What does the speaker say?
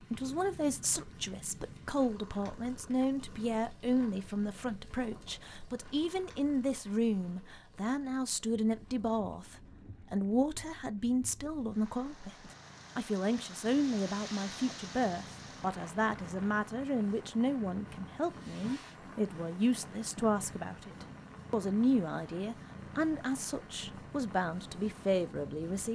It was one of those sumptuous but cold apartments known to Pierre only from the front approach, but even in this room there now stood an empty bath, and water had been spilled on the carpet. I feel anxious only about my future birth, but as that is a matter in which no one can help me, it were useless to ask about it. It was a new idea, and as such was bound to be favourably received.